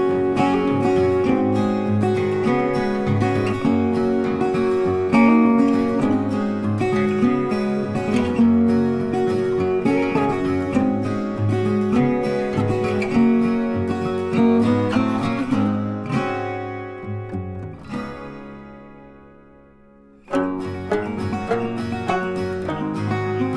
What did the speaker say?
(no speech)